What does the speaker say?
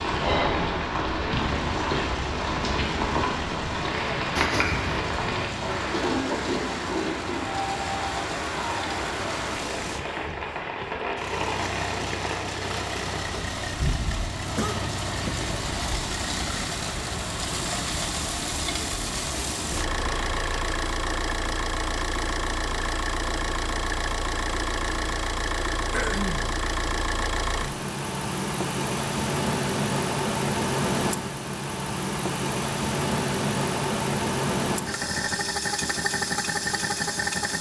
(no speech)